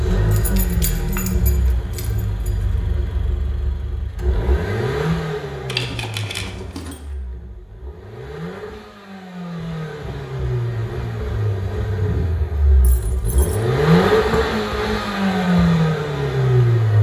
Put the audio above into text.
(no speech)